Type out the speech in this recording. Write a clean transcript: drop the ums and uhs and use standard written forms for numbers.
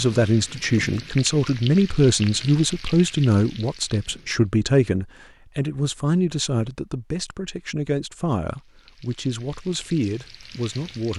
of that institution consulted many persons who were supposed to know what steps should be taken, and it was finally decided that the best protection against fire, which is what was feared, was not water